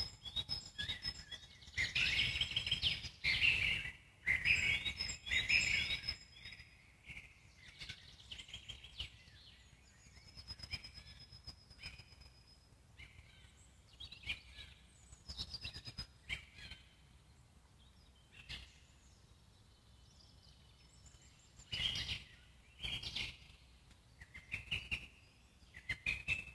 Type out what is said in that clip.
(no speech)